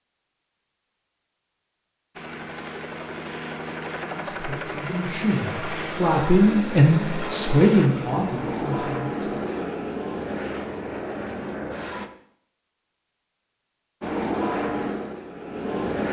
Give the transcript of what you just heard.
It's a machine flapping and swaying oddly from time to time.